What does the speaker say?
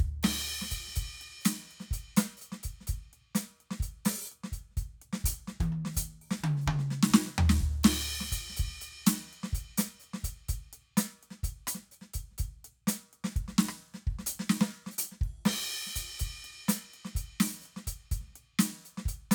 (no speech)